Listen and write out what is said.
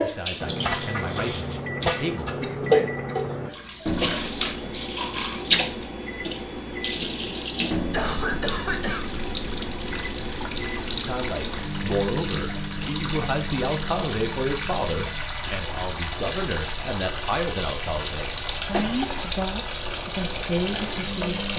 Besides, I can't spend my rifle. It's disabled. Moreover, he who has the alcalde for his father, and I'll be governor, and that's higher than alcalde. But the pig is